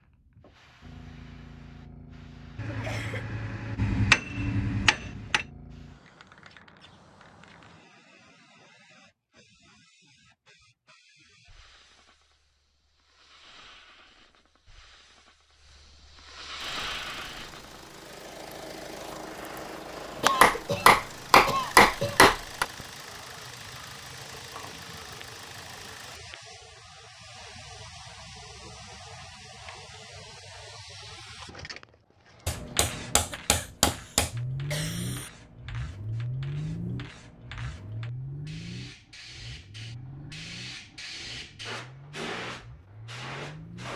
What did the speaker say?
(no speech)